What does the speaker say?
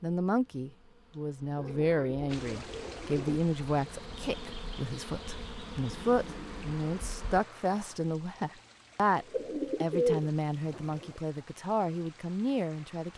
Then the monkey, who was now very angry, gave the image of wax a kick with his foot. And his foot remained stuck fast in the wax. But every time the man heard the monkey play the guitar, he would come near and try to